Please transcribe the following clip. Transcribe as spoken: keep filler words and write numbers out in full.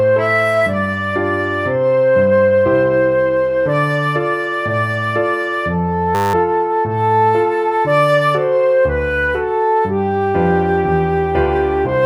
(no speech)